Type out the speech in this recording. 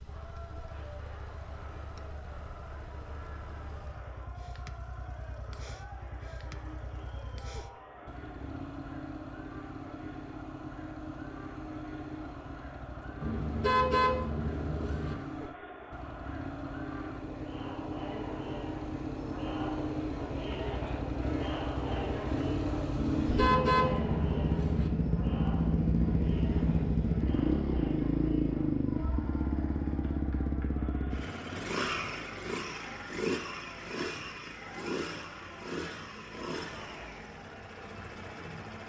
(no speech)